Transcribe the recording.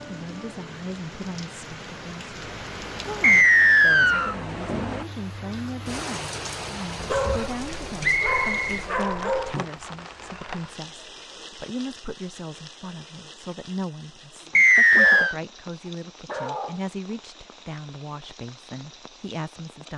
He rubbed his eyes and put on his spectacles. God, those are the ladies in waiting playing their band. Go down to them. That is very tiresome, said the princess. But you must put yourselves in front of him so that no one can see. He stepped into the bright, cozy little kitchen, and as he reached down the wash basin, he asked Mrs.